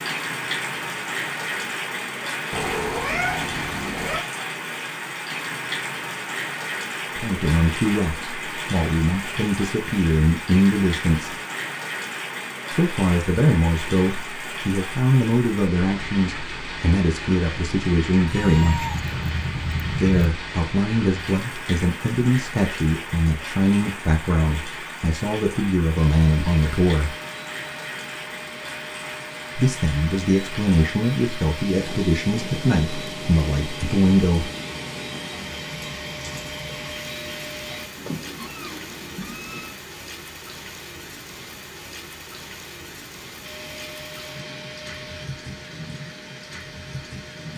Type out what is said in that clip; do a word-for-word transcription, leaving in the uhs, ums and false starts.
Anche non più while we might then disappear in the distance. So far as the Barrymores go, we have found the motive of their actions, and that has cleared up the situation very much. They are outlined as black as an ebony statue on a shining background. I saw the figure of a man on the door. This then was the explanation of the stealthy expeditions at night in the light of the window.